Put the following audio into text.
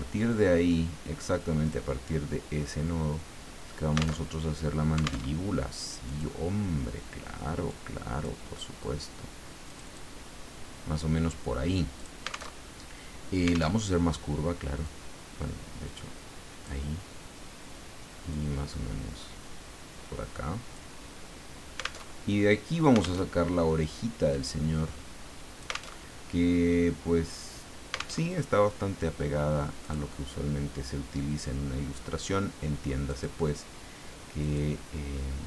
partir de ahí, exactamente a partir de ese nodo, es que vamos nosotros a hacer la mandíbula. Sí, hombre, claro, claro, por supuesto. Más o menos por ahí. La vamos a hacer más curva, claro. Bueno, de hecho, ahí. Y más o menos por acá. Y de aquí vamos a sacar la orejita del señor, que pues sí está bastante apegada a lo que usualmente se utiliza en una ilustración. Entiéndase pues que